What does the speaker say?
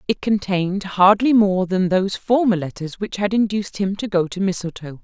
It contained hardly more than those former letters which had induced him to go to Mistletoe.